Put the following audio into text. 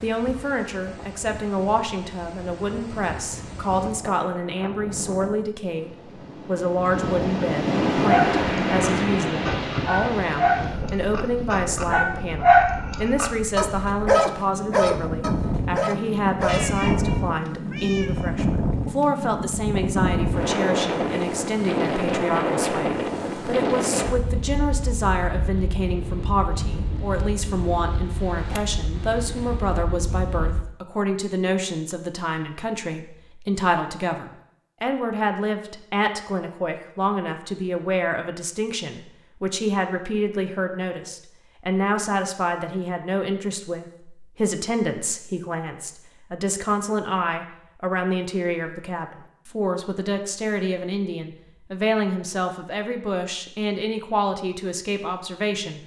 The only furniture, excepting a washing tub and a wooden press, called in Scotland an ambry sorely decayed, was a large wooden bed, planked, as is usual, all around, and opening by a sliding panel. In this recess the Highlanders deposited Waverley, after he had by signs declined any refreshment. Flora felt the same anxiety for cherishing and extending their patriarchal sway, but it was with the generous desire of vindicating from poverty, or at least from want and foreign oppression, those whom her brother was by birth, according to the notions of the time and country, entitled to govern. Edward had lived at Glennaquoich long enough to be aware of a distinction which he had repeatedly heard noticed, and now satisfied that he had no interest with his attendants, he glanced a disconsolate eye around the interior of the cabin. Forbes, with the dexterity of an Indian, availing himself of every bush and inequality to escape observation,